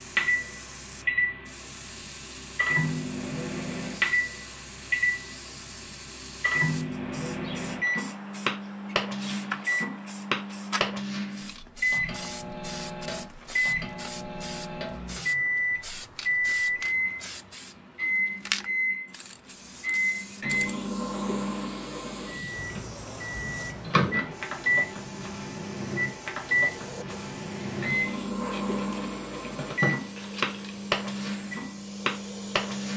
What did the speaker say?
(no speech)